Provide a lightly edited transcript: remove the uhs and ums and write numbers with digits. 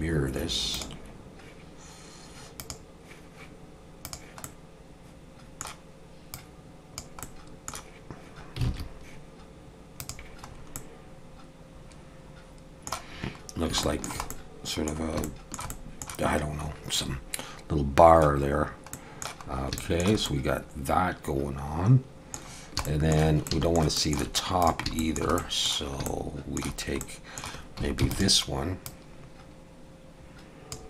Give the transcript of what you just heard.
mirror this. Looks like sort of a, I don't know, some little bar there. Okay, so we got that going on. And then we don't want to see the top either, so we take maybe this one